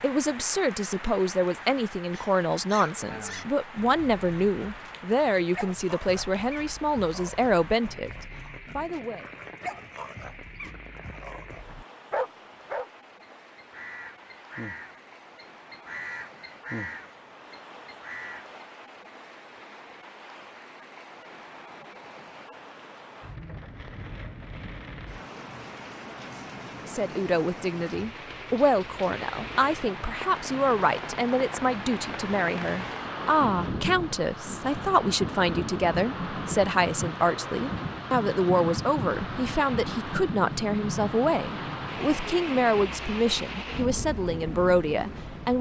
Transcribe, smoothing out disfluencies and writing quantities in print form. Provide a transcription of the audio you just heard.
It was absurd to suppose there was anything in Coronel's nonsense, but one never knew. There you can see the place where Henry Smallnose's arrow bent it. By the way... said Udo with dignity. Well, Coronel, I think perhaps you are right, and that it's my duty to marry her. Ah, Countess, I thought we should find you together, said Hyacinth archly. Now that the war was over, he found that he could not tear himself away. With King Merriwig's permission, he was settling in Barodia, and